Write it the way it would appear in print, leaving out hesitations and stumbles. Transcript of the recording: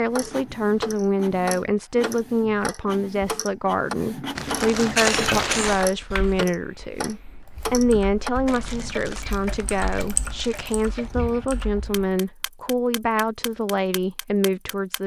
carelessly turned to the window and stood looking out upon the desolate garden, leaving her to talk to Rose for a minute or two. And then, telling my sister it was time to go, shook hands with the little gentleman, coolly bowed to the lady, and moved towards the